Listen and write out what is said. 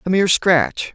a mere scratch.